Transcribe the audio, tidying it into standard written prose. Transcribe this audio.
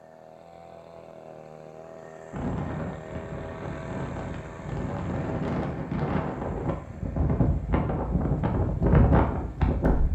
(no speech)